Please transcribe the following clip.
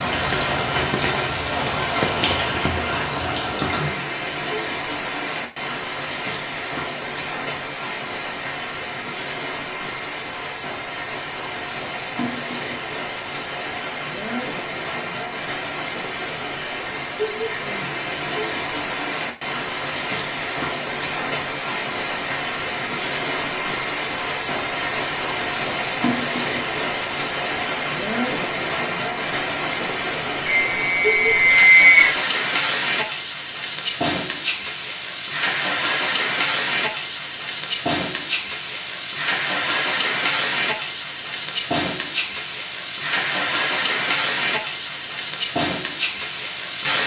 (no speech)